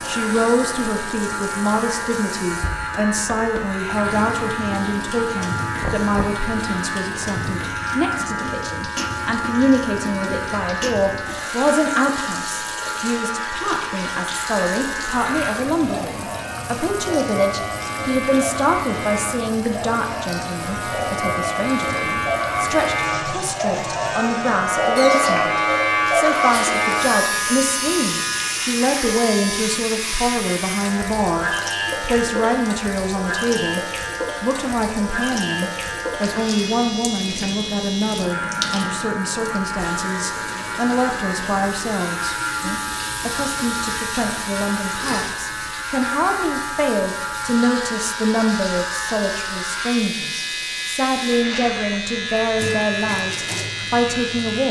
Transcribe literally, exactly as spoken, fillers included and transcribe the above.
She rose to her feet with modest dignity and silently held out her hand in token that my repentance was accepted. Next to the vision, and communicating with it by a door, was an outhouse, used partly as a scullery, partly as a lumber room. Approaching the village, he had been startled by seeing the dark gentleman, a total stranger to him, stretched prostrate on the grass at the roadside. So far as he could judge, in a swoon. He led the way into a sort of parlor behind the bar, placed writing materials on the table, looked at my companion, as only one woman can look at another under certain circumstances, and left us by ourselves. Accustomed to frequent the London parks, can hardly fail to notice the number of solitary strangers, sadly endeavouring to vary their lives by taking a walk.